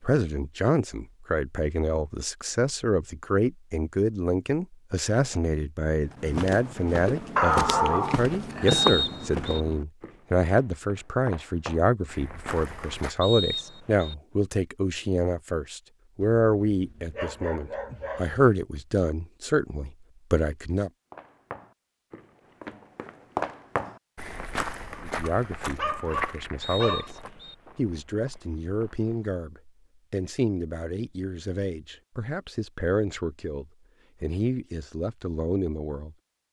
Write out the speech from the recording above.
"President Johnson," cried Paganel, "the successor of the great and good Lincoln, assassinated by a mad fanatic of a slave party?" "Yes, sir," said Pauline, "and I had the first prize for geography before the Christmas holidays. Now, we'll take Oceania first. Where are we at this moment?" "I heard it was done, certainly, but I could not geography before the Christmas holidays." He was dressed in European garb, and seemed about 8 years of age. Perhaps his parents were killed, and he is left alone in the world.